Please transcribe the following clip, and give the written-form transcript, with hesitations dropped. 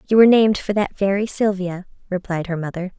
You were named for that fairy Sylvia, replied her mother.